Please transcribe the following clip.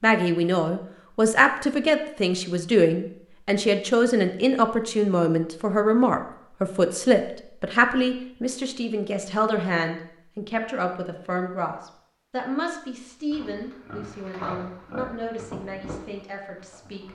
Maggie, we know, was apt to forget the things she was doing, and she had chosen an inopportune moment for her remark. Her foot slipped, but happily Mr. Stephen Guest held her hand and kept her up with a firm grasp. "That must be Stephen," Lucy went on, not noticing Maggie's faint effort to speak.